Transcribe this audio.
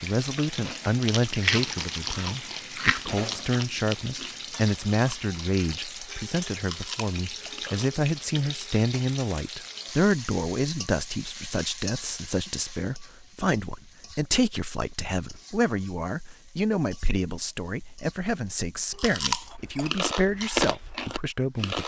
resolute and unrelenting hatred of her tone, its cold stern sharpness, and its mastered rage, presented her before me as if I had seen her standing in the light. "There are doorways and dust heaps for such deaths and such despair. Find one, and take your flight to heaven. Whoever you are, you know my pitiable story, and for heaven's sake spare me, if you would be spared yourself." He pushed open with a